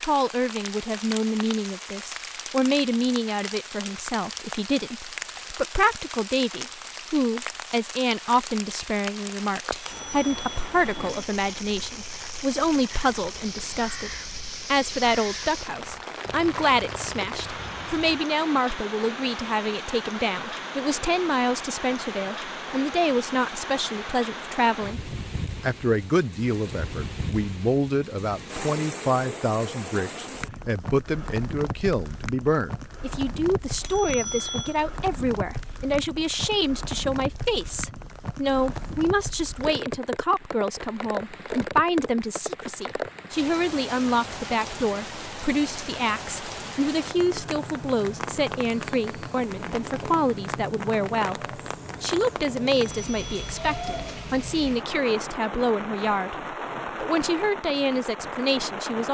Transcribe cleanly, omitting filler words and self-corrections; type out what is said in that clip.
Paul Irving would have known the meaning of this, or made a meaning out of it for himself if he didn't. But practical Davy, who, as Anne often despairingly remarked, hadn't a particle of imagination, was only puzzled and disgusted. As for that old duck house, I'm glad it's smashed, for maybe now Martha will agree to having it taken down. It was 10 miles to Spencervale, and the day was not especially pleasant for traveling. After a good deal of effort, we molded about 25,000 bricks and put them into a kiln to be burned. If you do, the story of this will get out everywhere, and I shall be ashamed to show my face. No, we must just wait until the Copp girls come home and bind them to secrecy. She hurriedly unlocked the back door, produced the axe, and with a few skillful blows set Anne free, ornament them for qualities that would wear well. She looked as amazed as might be expected on seeing the curious tableau in her yard. But when she heard Diana's explanation, she was